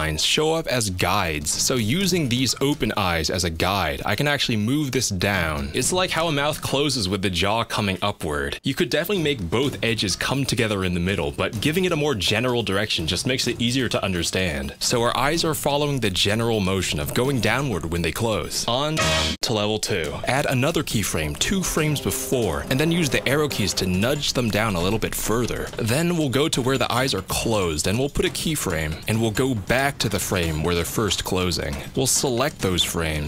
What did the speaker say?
show up as guides. So using these open eyes as a guide, I can actually move this down. It's like how a mouth closes with the jaw coming upward. You could definitely make both edges come together in the middle, but giving it a more general direction just makes it easier to understand. So our eyes are following the general motion of going downward when they close. On to level 2. Add another keyframe 2 frames before, and then use the arrow keys to nudge them down a little bit further. Then we'll go to where the eyes are closed, and we'll put a keyframe, and we'll go back to the frame where they're first closing. We'll select those frames,